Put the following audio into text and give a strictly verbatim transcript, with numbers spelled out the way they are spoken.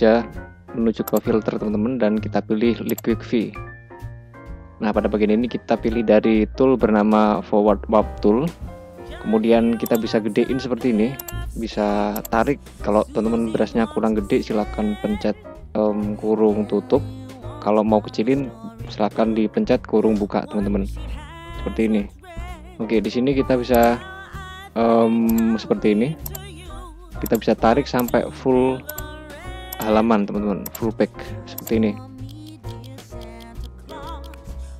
Ya, menuju ke filter teman-teman, dan kita pilih Liquid V. Nah, pada bagian ini kita pilih dari tool bernama Forward Warp Tool. Kemudian kita bisa gedein seperti ini, bisa tarik. Kalau teman-teman berasnya kurang gede, silahkan pencet um, kurung tutup. Kalau mau kecilin, silahkan dipencet kurung buka teman-teman. Seperti ini. Oke, di sini kita bisa um, seperti ini. Kita bisa tarik sampai full halaman teman-teman, full back seperti ini.